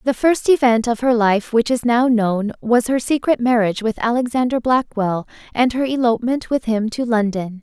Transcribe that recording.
The first event of her life, which is now known, was her secret marriage with Alexander Blackwell and her elopement with him to London.